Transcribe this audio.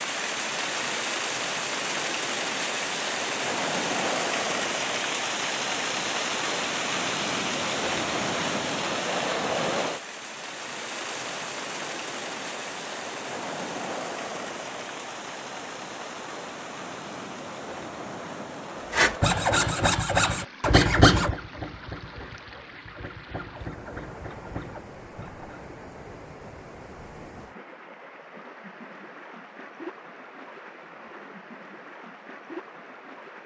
(no speech)